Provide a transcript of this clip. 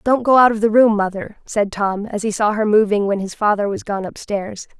"Don't go out of the room, Mother," said Tom, as he saw her moving when his father was gone upstairs.